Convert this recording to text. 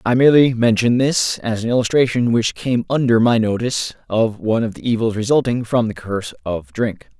I merely mention this as an illustration which came under my notice of one of the evils resulting from the curse of drink.